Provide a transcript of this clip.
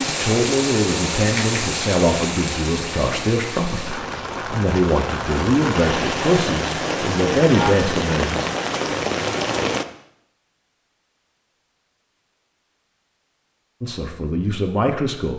totally intending to sell off a good deal of Scarsdale stock, and that he wanted to reinvest the proceeds in the very best American for the use of microscope.